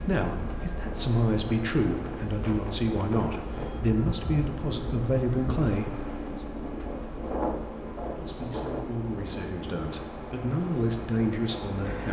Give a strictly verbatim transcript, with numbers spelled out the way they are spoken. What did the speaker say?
Now, if that surmise be true, and I do not see why not, there must be a deposit of valuable clay. It must be some ordinary circumstance, but nonetheless dangerous on that account.